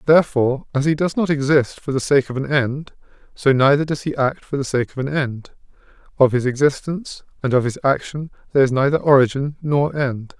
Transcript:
Therefore, as he does not exist for the sake of an end, so neither does he act for the sake of an end. Of his existence and of his action there is neither origin nor end.